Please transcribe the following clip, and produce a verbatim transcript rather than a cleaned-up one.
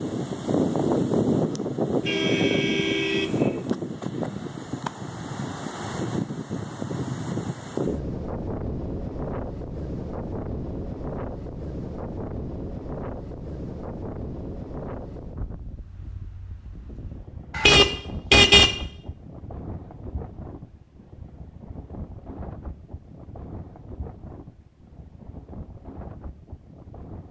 (no speech)